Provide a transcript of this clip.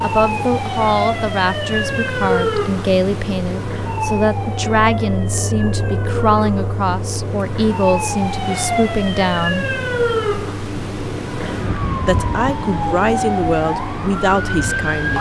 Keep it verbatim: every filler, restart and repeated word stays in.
Above the hall, the rafters were carved and gaily painted, so that dragons seemed to be crawling across, or eagles seemed to be swooping down. That I could rise in the world without his kindness.